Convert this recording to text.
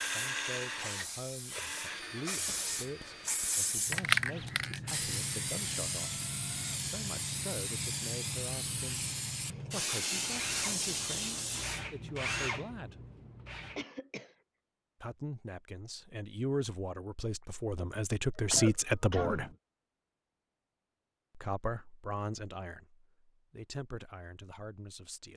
Sancho came home in such blue spirits that he danced notice his happiness a gunshot off, so much so that it made her ask him, "What has you got, Sancho's friend, that you are so glad?" Cotton napkins and ewers of water were placed before them as they took their seats at the board. Copper, bronze, and iron. They tempered iron to the hardness of steel.